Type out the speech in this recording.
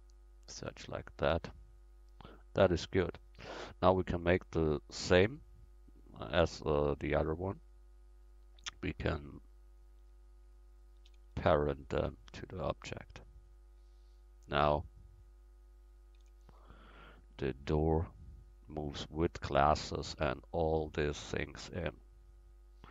Search like that. That is good. Now we can make the same as the other one. We can parent them to the object. Now the door moves with classes and all these things in.